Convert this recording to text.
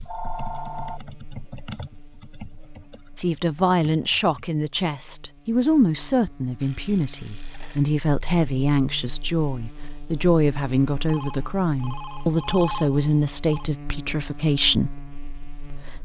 Received a violent shock in the chest. He was almost certain of impunity, and he felt heavy, anxious joy, the joy of having got over the crime. All the torso was in a state of putrefaction.